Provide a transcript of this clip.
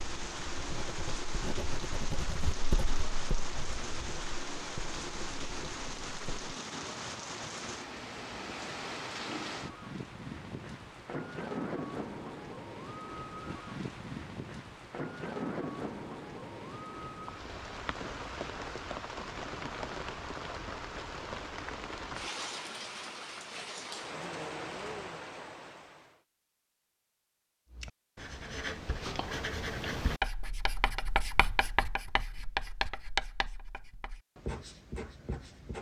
(no speech)